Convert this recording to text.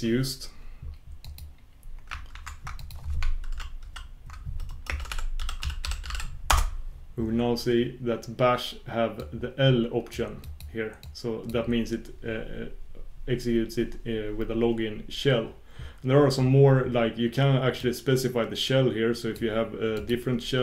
reduced we will now see that bash have the L option here, so that means it executes it with a login shell. And there are some more, like you can actually specify the shell here, so if you have a different shell